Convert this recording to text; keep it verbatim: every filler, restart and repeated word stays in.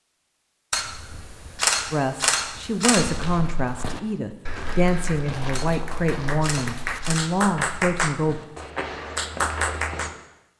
Dressed, she was a contrast to Edith, dancing in her white crepe mourning and long floating gold